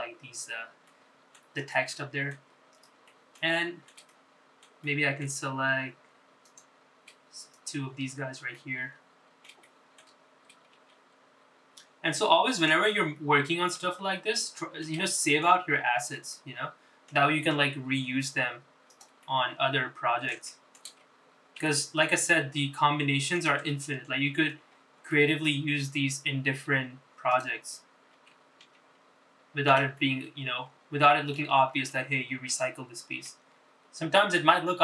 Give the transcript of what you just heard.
like these the text up there, and maybe I can select 2 of these guys right here. And so always whenever you're working on stuff like this, save out your assets, that way you can like reuse them on other projects. Because like I said, the combinations are infinite. Like you could creatively use these in different projects without it being, without it looking obvious that, hey, you recycled this piece. Sometimes it might look